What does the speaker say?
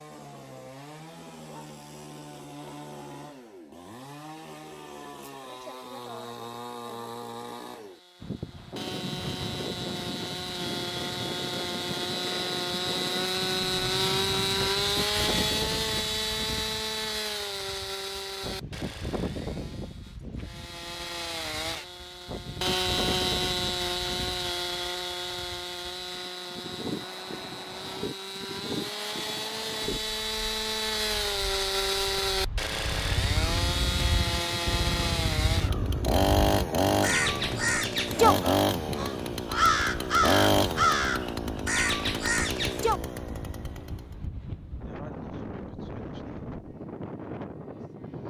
(no speech)